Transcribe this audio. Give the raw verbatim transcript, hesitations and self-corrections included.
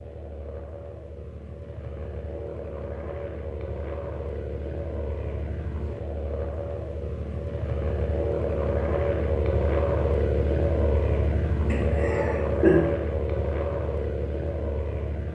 (no speech)